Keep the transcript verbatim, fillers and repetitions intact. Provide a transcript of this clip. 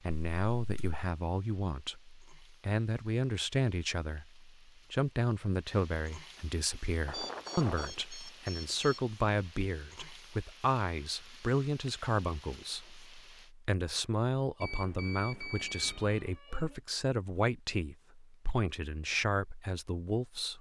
And now that you have all you want, and that we understand each other, jump down from the Tilbury and disappear, sunburnt and encircled by a beard, with eyes brilliant as carbuncles, and a smile upon the mouth which displayed a perfect set of white teeth, pointed and sharp as the wolf's